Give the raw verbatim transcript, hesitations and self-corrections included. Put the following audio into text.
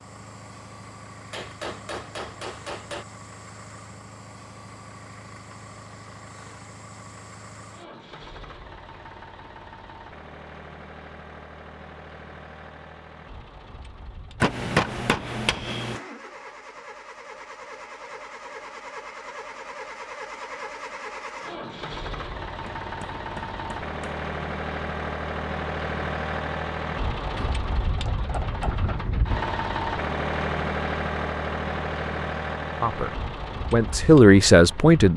When Hillary says pointed